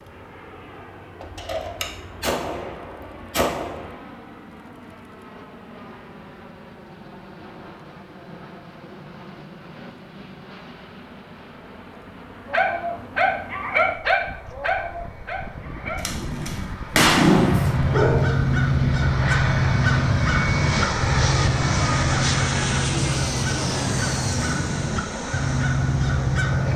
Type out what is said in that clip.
(no speech)